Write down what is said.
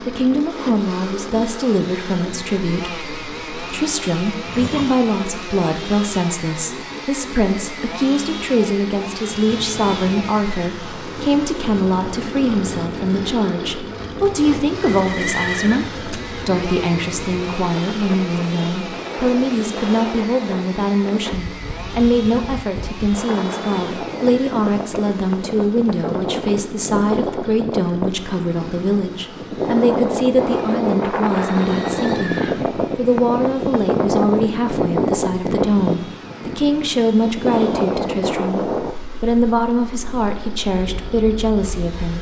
The kingdom of Cornwall was thus delivered from its tribute. Tristram, weakened by loss of blood, fell senseless. This prince, accused of treason against his liege sovereign Arthur, came to Camelot to free himself from the charge. "What do you think of all this, Ozma?" Dorothy anxiously inquired when they were alone. Palamedes could not behold them without emotion, and made no effort to conceal his love. Lady Aurex led them to a window which faced the side of the great dome which covered all the village, and they could see that the island was indeed sinking, for the water of the lake was already halfway up the side of the dome. The king showed much gratitude to Tristram, but in the bottom of his heart he cherished bitter jealousy of him.